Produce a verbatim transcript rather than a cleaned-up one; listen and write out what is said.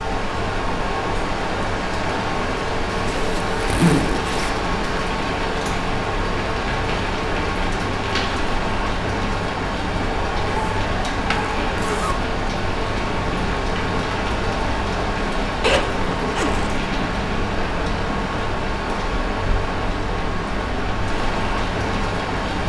(no speech)